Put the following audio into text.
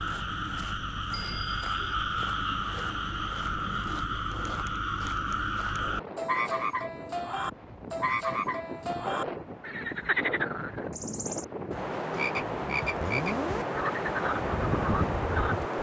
(no speech)